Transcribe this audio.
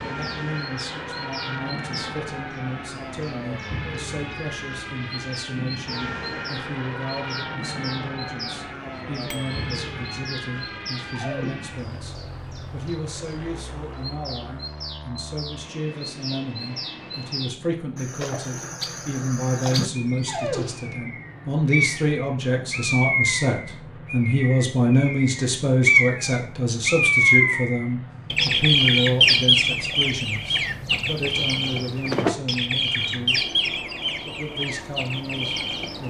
that meanness which an artist's fit implements obtain is so precious in his estimation that he regarded it with some indulgence, even when it was exhibited with his own exploits. But he was so useful an ally and so mischievous an enemy that he was frequently courted even by those who most detested him. On these three objects his heart was set, and he was by no means disposed to accept as a substitute for them the penal law against exclusionists, but it only with the unconcerning multitude. But with these cardinals